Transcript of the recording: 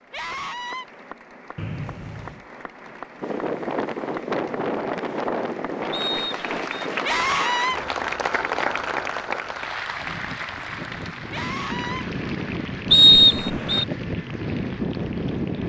(no speech)